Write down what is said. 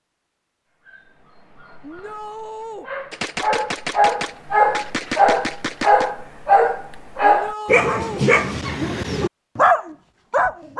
No! No!